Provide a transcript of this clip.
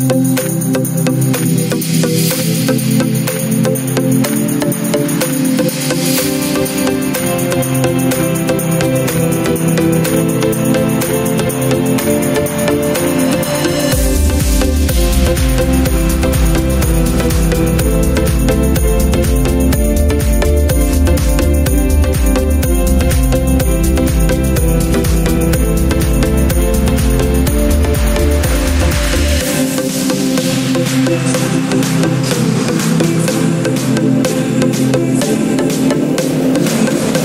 (no speech)